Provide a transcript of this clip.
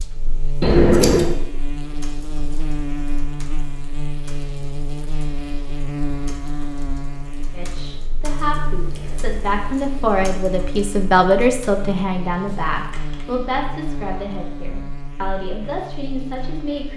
The half boot. Sit back on the forehead with a piece of velvet or silk to hang down the back. Will best describe the head here. The reality of dust rings such as may